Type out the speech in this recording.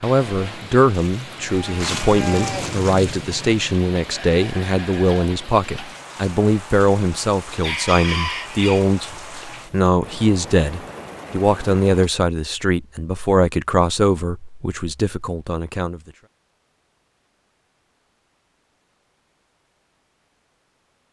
However, Durham, true to his appointment, arrived at the station the next day and had the will in his pocket. I believe Farrell himself killed Simon. No, he is dead. He walked on the other side of the street, and before I could cross over, which was difficult on account of the traffic.